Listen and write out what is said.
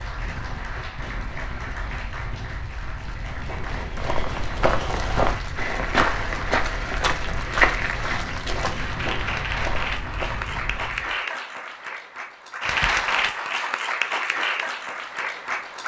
(no speech)